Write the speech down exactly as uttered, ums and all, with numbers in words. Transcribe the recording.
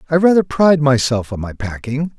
I rather pride myself on my packing.